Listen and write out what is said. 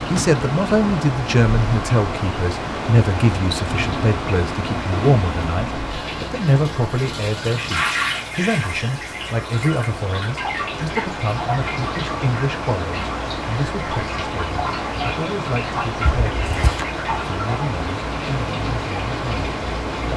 He said that not only did the German hotel keepers never give you sufficient bedclothes to keep you warm overnight, but they never properly aired their sheets. His ambition, like every other foreigner's, was to become an accomplished English warrior, and this was precious for him. He always liked to be prepared for it, so he never knows when the one was